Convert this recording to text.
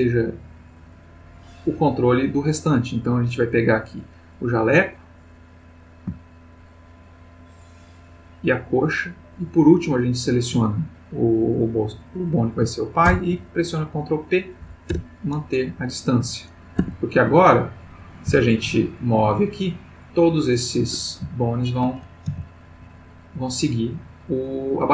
seja o controle do restante. Então a gente vai pegar aqui o jaleco e a coxa, e por último a gente seleciona o bone que vai ser o pai e pressiona Ctrl P, manter a distância. Porque agora, se a gente move aqui, todos esses bones vão seguir a